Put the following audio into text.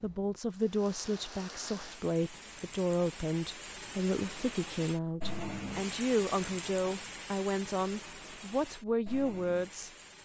The bolts of the door slid back softly, the door opened, a little figure came out. "And you, Uncle Joe," I went on, "what were your words?"